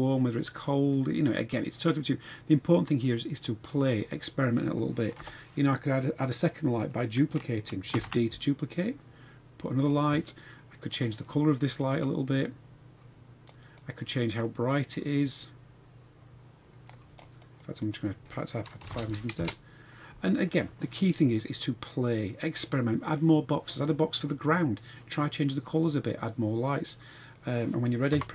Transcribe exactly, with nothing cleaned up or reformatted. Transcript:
warm, whether it's cold, you know, again, it's totally up to you. The important thing here is, is to play, experiment a little bit. You know, I could add, add a second light by duplicating, Shift D to duplicate, put another light. I could change the colour of this light a little bit. I could change how bright it is. In fact, I'm just going to type five hundred instead. And again, the key thing is, is to play, experiment, add more boxes, add a box for the ground, try change the colours a bit, add more lights. Um, and when you're ready,